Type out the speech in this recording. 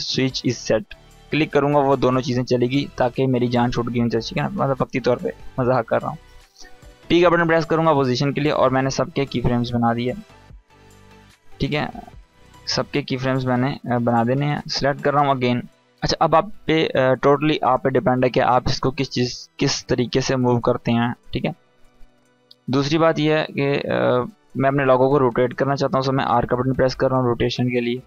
Switch is set click करूंगा वो दोनों चीज़ें चलेगी ताकि मेरी जान छूट गई उनसे, ठीक है ना, मतलब पक्की तौर पे मजाक कर रहा हूँ। ठीक है, बटन प्रेस करूंगा पोजीशन के लिए और मैंने सबके की फ्रेम्स बना दिए, ठीक है, सबके की फ्रेम्स मैंने बना देने हैं। सिलेक्ट कर रहा हूँ अगेन। अच्छा, अब आप पे टोटली आप पे डिपेंड है कि आप इसको किस तरीके से मूव करते हैं, ठीक है। दूसरी बात यह है कि मैं अपने लोगो को रोटेट करना चाहता हूँ, सो मैं आर का बटन प्रेस कर रहा हूँ रोटेशन के लिए।